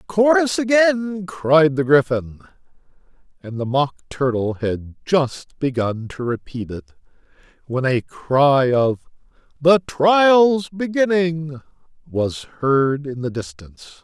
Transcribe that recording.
"Chorus again!" cried the Gryphon, and the Mock Turtle had just begun to repeat it when a cry of "The trial's beginning!" was heard in the distance.